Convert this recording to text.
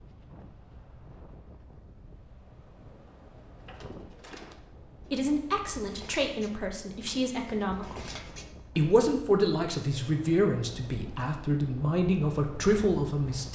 It is an excellent trait in a person if she is economical. It wasn't for the likes of his reverence to be after the minding of a trifle of a mistake.